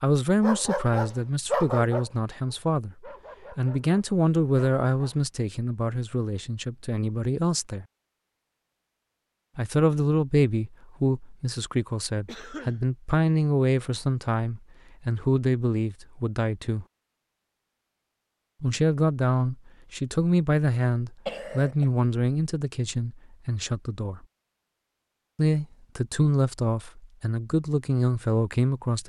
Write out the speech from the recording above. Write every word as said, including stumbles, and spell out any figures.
I was very much surprised that Mister Bugatti was not Ham's father, and began to wonder whether I was mistaken about his relationship to anybody else there. I thought of the little baby who, Missus Creakle said, had been pining away for some time, and who they believed would die too. When she had got down, she took me by the hand, led me wandering into the kitchen, and shut the door. The tune left off, and a good-looking young fellow came across